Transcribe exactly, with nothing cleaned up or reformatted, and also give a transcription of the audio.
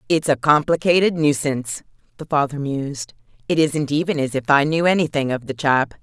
"It's a complicated nuisance," the father mused. "It isn't even as if I knew anything of the chap.